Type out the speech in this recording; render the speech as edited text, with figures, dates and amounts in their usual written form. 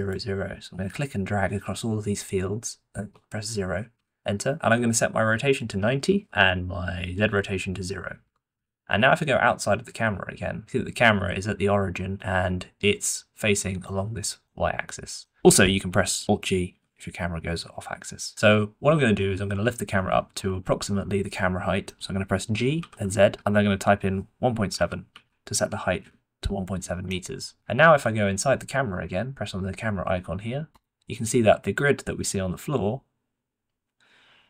0, 0. So I'm going to click and drag across all of these fields and press 0, enter. And I'm going to set my rotation to 90 and my Z rotation to 0. And now if I go outside of the camera again, see that the camera is at the origin and it's facing along this y-axis. Also, you can press Alt-G if your camera goes off axis. So what I'm going to do is I'm going to lift the camera up to approximately the camera height. So I'm going to press G and Z, and then I'm going to type in 1.7 to set the height to 1.7 meters. And now if I go inside the camera again, press on the camera icon here, you can see that the grid that we see on the floor